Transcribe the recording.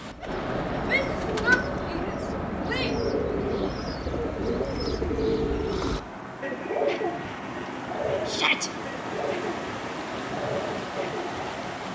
Shit!